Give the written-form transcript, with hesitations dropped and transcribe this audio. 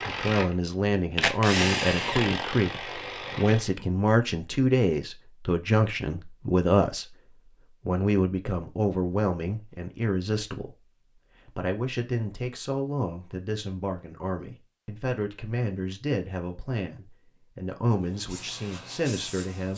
McClellan is landing his army at Aquia Creek, whence it can march in 2 days to a junction with us, when we would become overwhelming and irresistible. But I wish it didn't take so long to disembark an army. Confederate commanders did have a plan, and the omens which seemed sinister to him